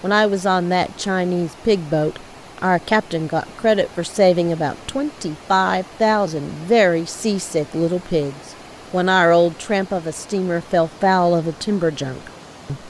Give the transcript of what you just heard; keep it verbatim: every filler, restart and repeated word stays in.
When I was on that Chinese pig boat, our captain got credit for saving about twenty-five thousand very seasick little pigs when our old tramp of a steamer fell foul of a timber junk.